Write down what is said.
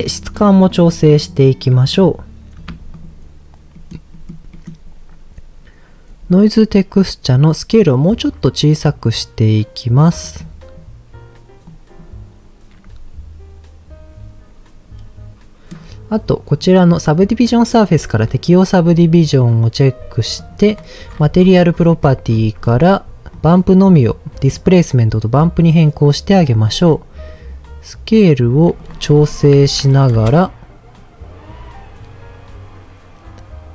質感も調整していきましょう。ノイズテクスチャのスケールをもうちょっと小さくしていきます。あと、こちらのサブディビジョンサーフェスから適用サブディビジョンをチェックして、マテリアルプロパティからバンプのみをディスプレイスメントとバンプに変更してあげましょう。スケールを調整しながら、